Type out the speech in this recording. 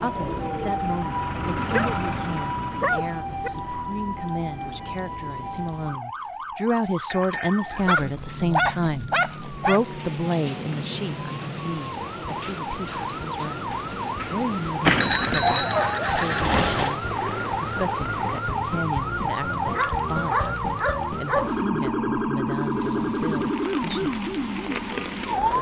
Athos, at that moment, extended his hand with the air of supreme command which characterized him alone, drew out his sword and the scabbard at the same time, broke the blade in the sheath under the sleeve, and threw the pistol to his right. William knew then that Athos killed D'Artagnan, suspected that D'Artagnan had acted as a spy, and had seen him with Madame de Longueville at the fishing.